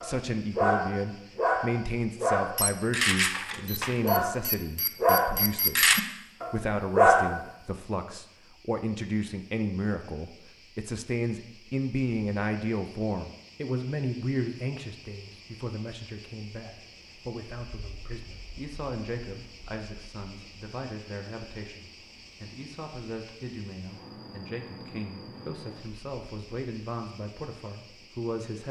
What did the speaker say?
Such an equilibrium maintains itself by virtue of the same necessity that produced it. Without arresting the flux or introducing any miracle, it sustains in being an ideal form. It was many weary, anxious days before the messenger came back, but without the little prisoner. Esau and Jacob, Isaac's sons, divided their habitation, and Esau possessed Idumea, and Jacob Canaan. Joseph himself was laid in bonds by Potiphar, who was his head.